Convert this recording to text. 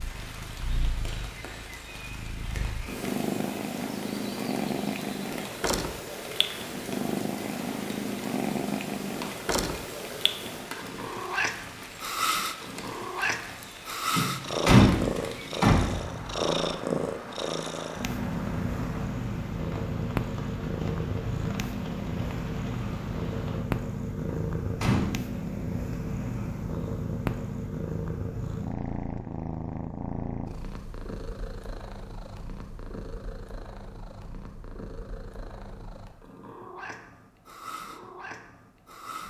(no speech)